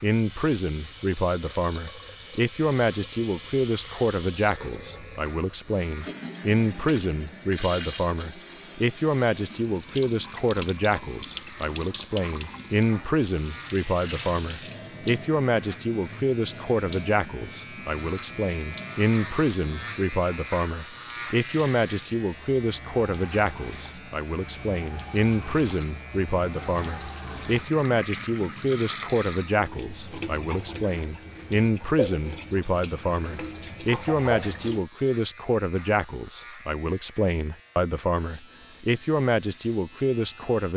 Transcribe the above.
"In prison," replied the farmer. "If your majesty will clear this court of the jackals, I will explain." "In prison," replied the farmer. "If your majesty will clear this court of the jackals, I will explain." "In prison," replied the farmer. "If your majesty will clear this court of the jackals, I will explain." "In prison," replied the farmer. "If your majesty will clear this court of the jackals, I will explain." "In prison," replied the farmer. "If your majesty will clear this court of the jackals, I will explain." "In prison," replied the farmer. "If your majesty will clear this court of the jackals, I will explain." Replied the farmer. "If your majesty will clear this court of